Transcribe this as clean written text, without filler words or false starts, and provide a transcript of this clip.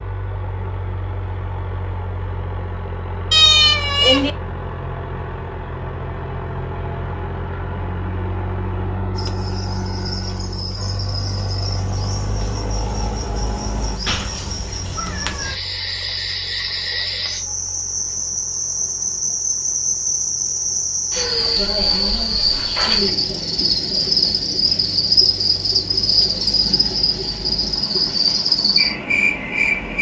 India.